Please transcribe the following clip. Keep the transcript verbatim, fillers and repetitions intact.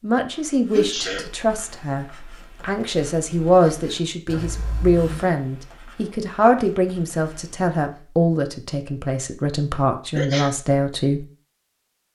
Much as he wished to trust her, anxious as he was that she should be his real friend, he could hardly bring himself to tell her all that had taken place at Rutton Park during the last day or two.